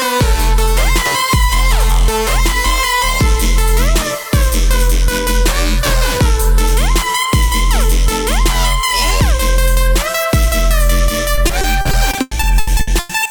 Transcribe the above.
(no speech)